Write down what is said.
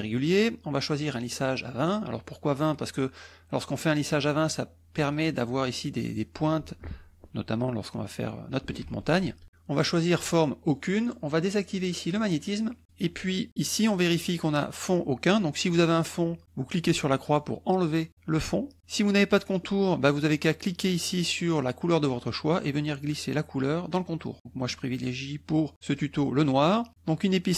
régulier. On va choisir un lissage à 20. Alors pourquoi 20? Parce que lorsqu'on fait un lissage à 20, ça permet d'avoir ici des pointes, notamment lorsqu'on va faire notre petite montagne. On va choisir forme aucune, on va désactiver ici le magnétisme, et puis ici on vérifie qu'on a fond aucun, donc si vous avez un fond, vous cliquez sur la croix pour enlever le fond. Si vous n'avez pas de contour, vous avez qu'à cliquer ici sur la couleur de votre choix et venir glisser la couleur dans le contour. Donc moi je privilégie pour ce tuto le noir. Donc une épice